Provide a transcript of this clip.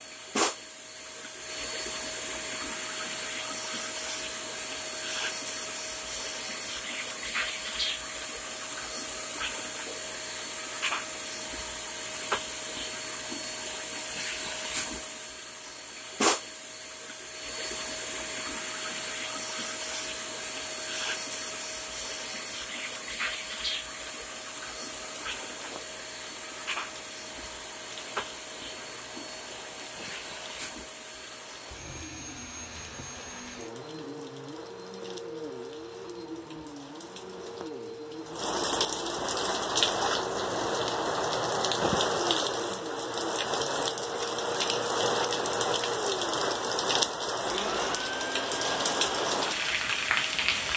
(no speech)